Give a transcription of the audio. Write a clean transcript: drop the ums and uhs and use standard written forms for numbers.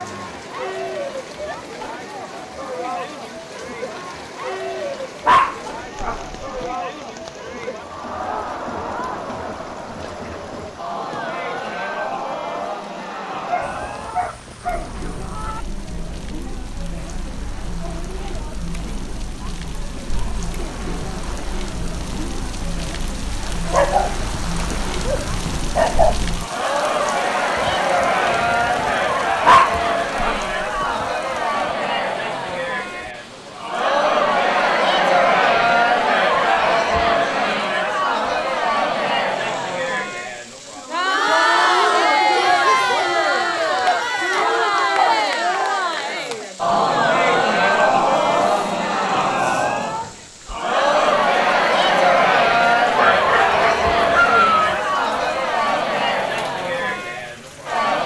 (no speech)